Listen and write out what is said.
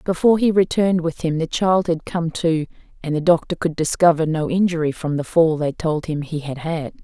Before he returned with him, the child had come to, and the doctor could discover no injury from the fall they told him he had had.